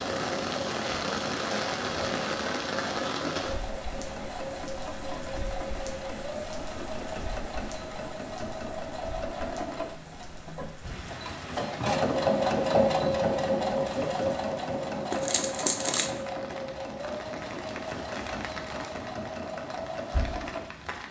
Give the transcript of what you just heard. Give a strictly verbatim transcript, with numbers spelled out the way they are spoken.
(no speech)